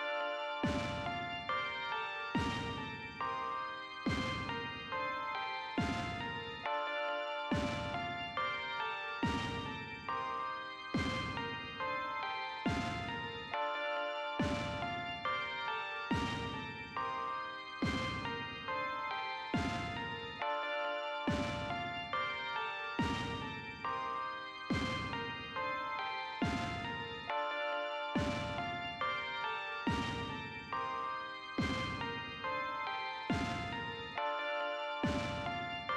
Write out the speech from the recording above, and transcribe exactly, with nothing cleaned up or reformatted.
(no speech)